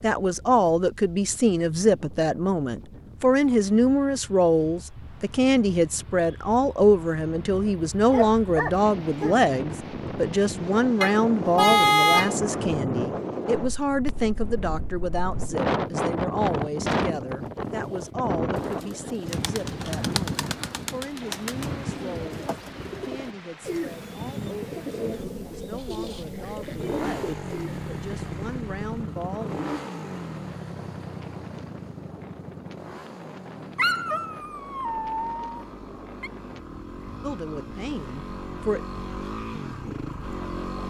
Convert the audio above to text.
That was all that could be seen of Zip at that moment, for in his numerous rolls, the candy had spread all over him until he was no longer a dog with legs, but just one round ball of molasses candy. It was hard to think of the doctor without Zip, as they were always together. That was all that could be seen of Zip at that moment, for in his numerous rolls, the candy had spread all over him until he was no longer a dog with legs, but just one round ball of filled him with pain, for it